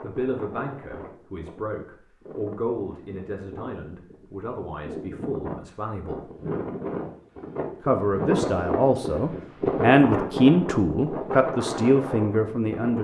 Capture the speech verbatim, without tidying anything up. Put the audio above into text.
The bill of a banker who is broke, or gold in a desert island, would otherwise be full as valuable. Cover of this style also, and with keen tool, cut the steel finger from the under